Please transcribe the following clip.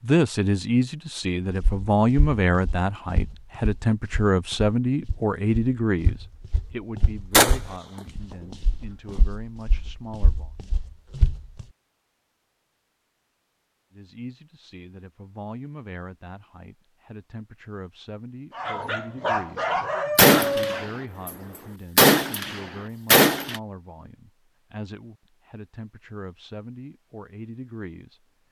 this, it is easy to see that if a volume of air at that height had a temperature of 70 or 80 degrees, it would be very hot when condensed into a very much smaller volume. It is easy to see that if a volume of air at that height had a temperature of 70 or 80 degrees, it would be very hot when condensed into a very much smaller volume. As it had a temperature of 70 or 80 degrees,